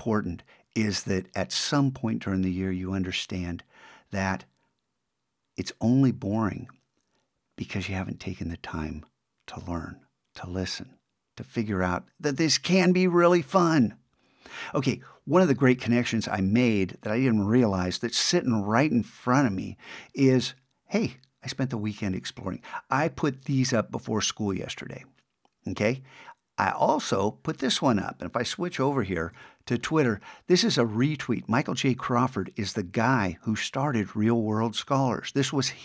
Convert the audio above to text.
important is that at some point during the year you understand that it's only boring because you haven't taken the time to learn, to listen, to figure out that this can be really fun. Okay, one of the great connections I made that I didn't realize that's sitting right in front of me is, hey, I spent the weekend exploring. I put these up before school yesterday, okay? I also put this one up, and if I switch over here to Twitter, this is a retweet. Michael J. Crawford is the guy who started Real World Scholars. This was